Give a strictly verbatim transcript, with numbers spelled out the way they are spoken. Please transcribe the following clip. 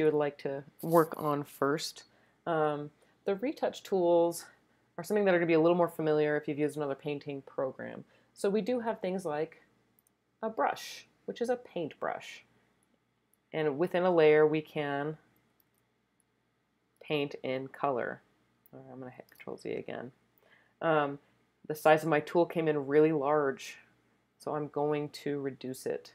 you would like to work on first. Um, the retouch tools are something that are going to be a little more familiar if you've used another painting program. So we do have things like a brush, which is a paintbrush. And within a layer we can paint in color. Right, I'm going to hit Control Z again. Um, the size of my tool came in really large, so I'm going to reduce it.